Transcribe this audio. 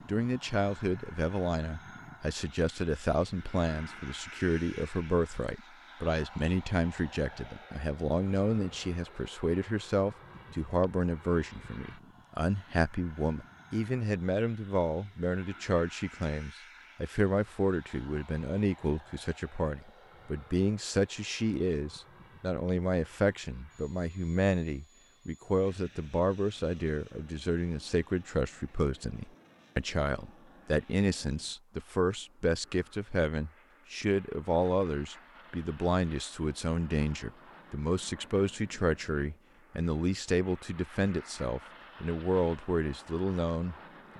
During the childhood of Evelina, I suggested 1,000 plans for the security of her birthright, but I has many times rejected them. I have long known that she has persuaded herself to harbor an aversion for me. Unhappy woman! Even had Madame Duval merited the charge she claims, I fear my fortitude would have been unequal to such a party. But being such as she is, not only my affection, but my humanity recoils at the barbarous idea of deserting the sacred trust reposed in me. My child, that innocence, the first best gift of heaven, should, of all others, be the blindest to its own danger, the most exposed to treachery, and the least able to defend itself in a world where it is little known